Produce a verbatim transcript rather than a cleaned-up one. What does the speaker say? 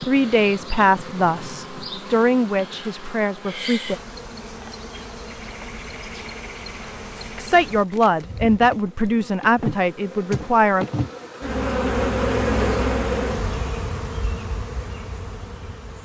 Three days passed thus, during which his prayers were frequent. To excite your blood, and that would produce an appetite, it would require a